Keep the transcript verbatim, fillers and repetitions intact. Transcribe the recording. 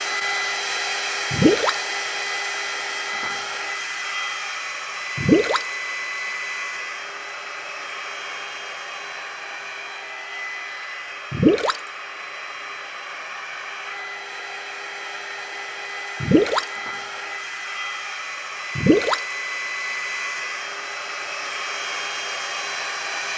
(no speech)